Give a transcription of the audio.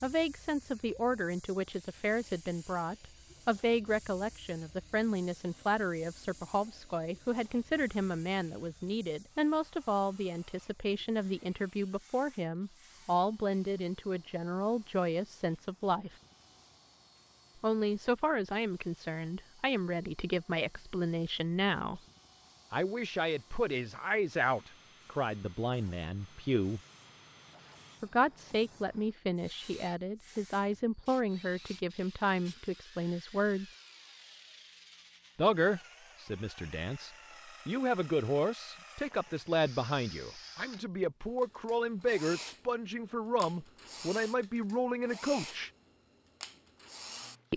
a vague sense of the order into which his affairs had been brought, a vague recollection of the friendliness and flattery of Serpuhovskoy, who had considered him a man that was needed, and most of all the anticipation of the interview before him, all blended into a general joyous sense of life. "Only, so far as I am concerned, I am ready to give my explanation now." "I wish I had put his eyes out!" cried the blind man, Pugh. "For God's sake, let me finish," he added, his eyes imploring her to give him time to explain his words. "Dogger," said Mr. Dance, "you have a good horse. Take up this lad behind you." "I'm to be a poor crawling beggar sponging for rum when I might be rolling in a coach."